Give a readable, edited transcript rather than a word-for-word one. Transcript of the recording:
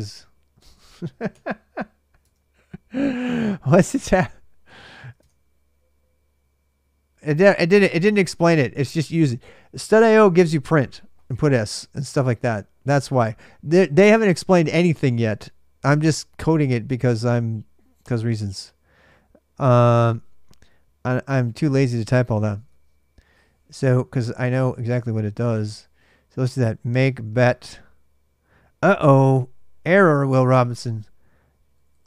What's it? It didn't explain it. It's just use it. Stud.io gives you print and put S and stuff like that. That's why they haven't explained anything yet. I'm just coding it because reasons. I'm too lazy to type all that. So because I know exactly what it does. So let's do that. Make bet. Uh-oh. Error, Will Robinson.